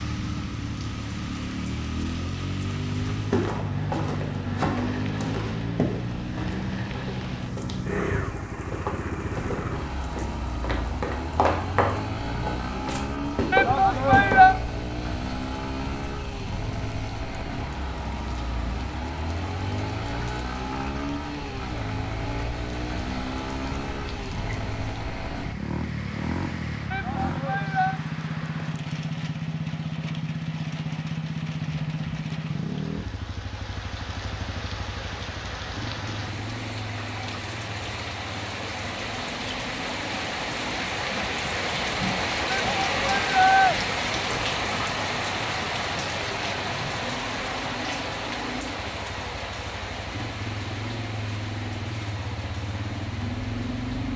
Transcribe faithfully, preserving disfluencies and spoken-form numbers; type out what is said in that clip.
(no speech)